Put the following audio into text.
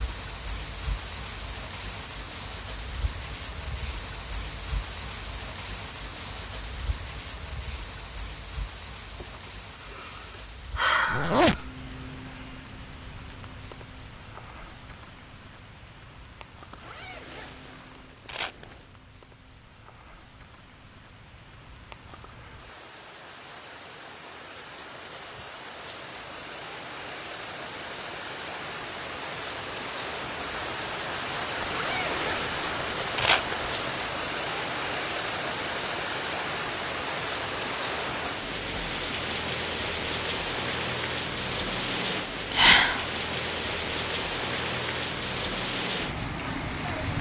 (no speech)